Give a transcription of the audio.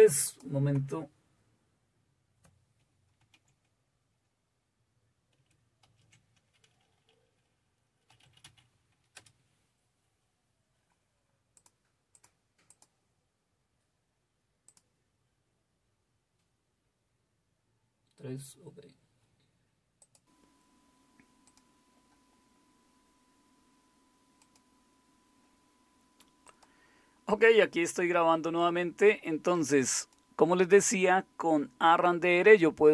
Un momento. Ok. Ok, aquí estoy grabando nuevamente. Entonces, como les decía, con Arran DR yo puedo